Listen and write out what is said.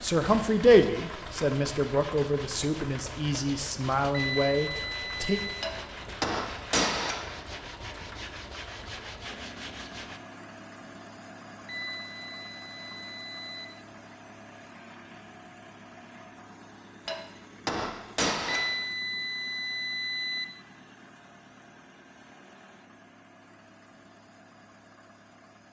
"Sir Humphrey Davy," said Mr. Brooke over the soup in his easy, smiling way,